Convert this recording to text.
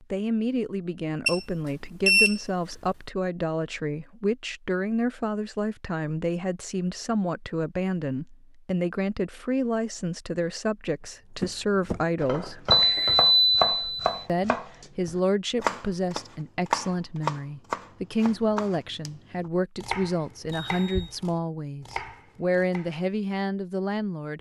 They immediately began openly to give themselves up to idolatry, which, during their father's lifetime, they had seemed somewhat to abandon, and they granted free license to their subjects to serve idols. Said, his lordship possessed an excellent memory. The Kingswell election had worked its results in 100 small ways, wherein the heavy hand of the landlord